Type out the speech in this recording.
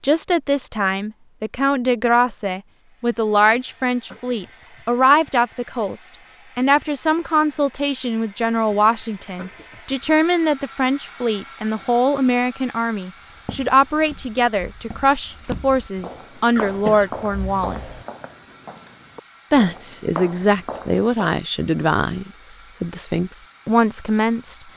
Just at this time, the Count de Grasse, with a large French fleet, arrived off the coast, and after some consultation with General Washington, determined that the French fleet and the whole American army should operate together to crush the forces under Lord Cornwallis. "That is exactly what I should advise," said the Sphinx. Once commenced,